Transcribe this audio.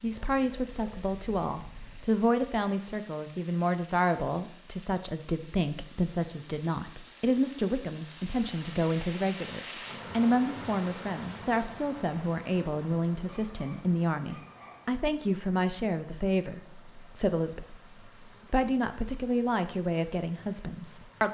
These parties were acceptable to all. To avoid a family circle is even more desirable to such as did think than such as did not. It is Mr. Wickham's intention to go into the regulars, and among his former friends there are still some who are able and willing to assist him in the army. "I thank you for my share of the favour," said Elizabeth, "but I do not particularly like your way of getting husbands."